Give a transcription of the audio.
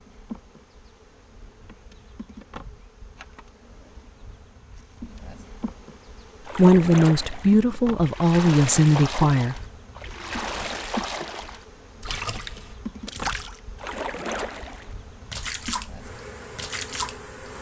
One of the most beautiful of all the Yosemite choir.